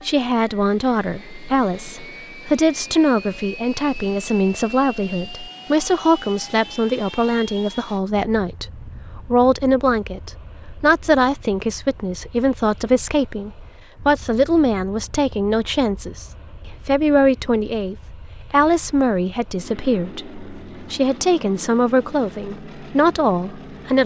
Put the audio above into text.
She had one daughter, Alice, who did stenography and typing as a means of livelihood. Mr. Holcombe slept on the upper landing of the hall that night, rolled in a blanket. Not that I think his witness even thought of escaping, but the little man was taking no chances. February 28th, Alice Murray had disappeared. She had taken some of her clothing, not all, and had